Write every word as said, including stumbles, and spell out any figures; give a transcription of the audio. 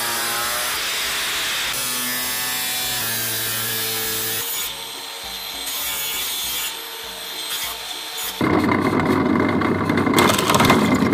(no speech)